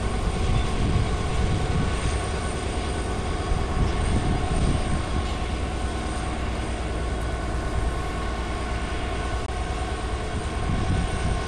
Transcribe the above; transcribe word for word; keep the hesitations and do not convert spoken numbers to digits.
(no speech)